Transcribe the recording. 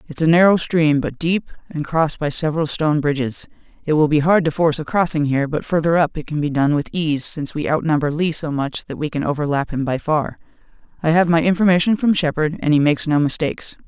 It's a narrow stream, but deep and crossed by several stone bridges. It will be hard to force a crossing here, but further up it can be done with ease since we outnumber Lee so much that we can overlap him by far. I have my information from Shepard, and he makes no mistakes.